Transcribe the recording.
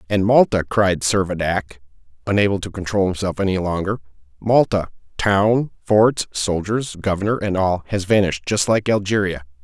"And Malta," cried Servadac, unable to control himself any longer. "Malta, town, forts, soldiers, governor, and all, has vanished, just like Algeria.